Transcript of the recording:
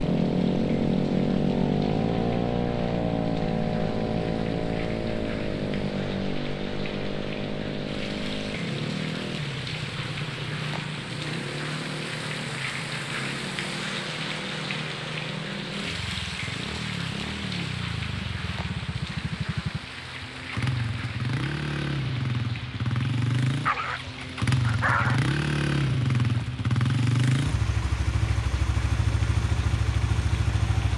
(no speech)